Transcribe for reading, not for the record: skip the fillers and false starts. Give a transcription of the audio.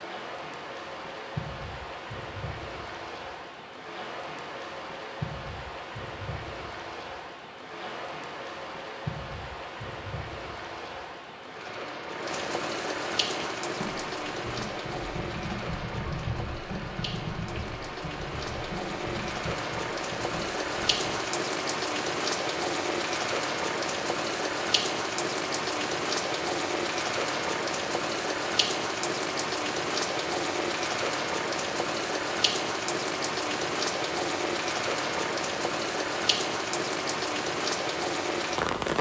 (no speech)